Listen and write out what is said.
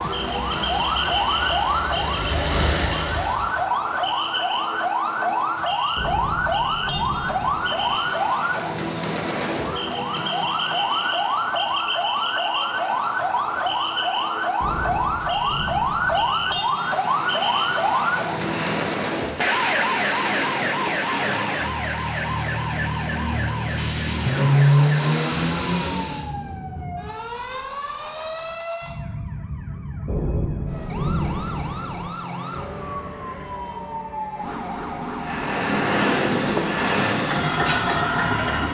(no speech)